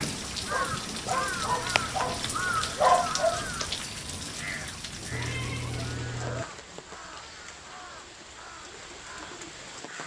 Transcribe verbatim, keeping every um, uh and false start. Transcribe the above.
(no speech)